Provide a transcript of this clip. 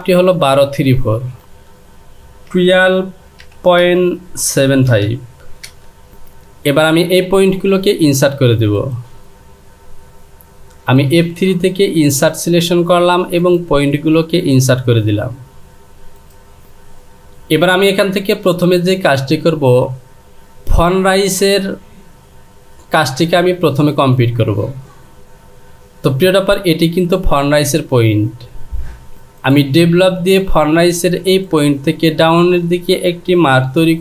টি হলো 1234 12.75 এবার আমি এই পয়েন্টগুলোকে ইনসার্ট করে দেব আমি F3 থেকে ইনসার্ট সিলেকশন করলাম এবং পয়েন্টগুলোকে ইনসার্ট করে দিলাম এবার আমি এখান থেকে প্রথমে যে কাজটি করব ফন্ট রাইজের কাজটিকে আমি প্রথমে কমপ্লিট করব তো প্রিয় ব্যাপার এটি কিন্তু ফন্ট রাইজের পয়েন্ট আমি ডেভেলপ দিয়ে ফন্ট রাইজের এই পয়েন্ট থেকে ডাউনের দিকে একটি মার্ক তৈরি